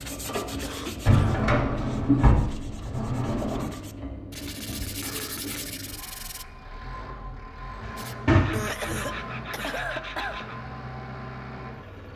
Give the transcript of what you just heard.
(no speech)